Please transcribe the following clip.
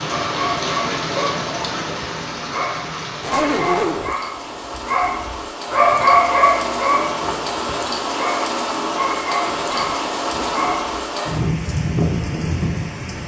(no speech)